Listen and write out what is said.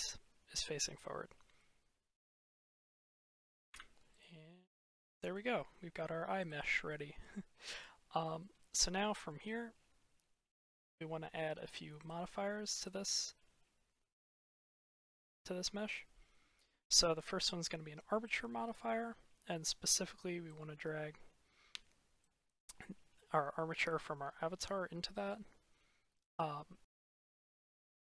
is facing forward. And there we go. We've got our eye mesh ready. So now from here, we want to add a few modifiers to this mesh. So the first one's going to be an armature modifier, and specifically we want to drag our armature from our avatar into that.